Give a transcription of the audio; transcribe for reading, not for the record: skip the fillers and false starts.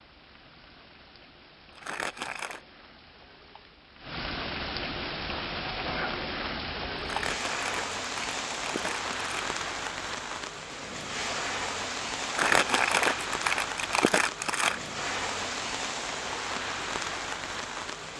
(no speech)